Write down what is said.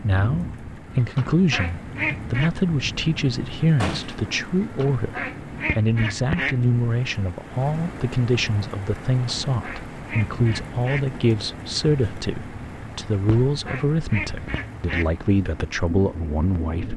Now, in conclusion, the method which teaches adherence to the true order and an exact enumeration of all the conditions of the thing sought includes all that gives certitude to the rules of arithmetic. Is it likely that the trouble of one wife